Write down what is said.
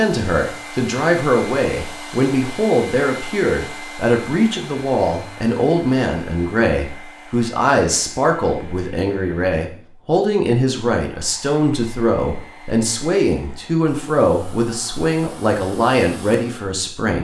to her to drive her away, when behold there appeared at a breach of the wall an old man in gray, whose eyes sparkled with angry ray, holding in his right a stone to throw, and swaying to and fro with a swing like a lion ready for a spring.